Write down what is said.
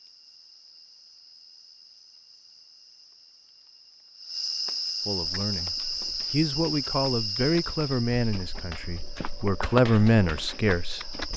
full of learning. He is what we call a very clever man in this country, where clever men are scarce.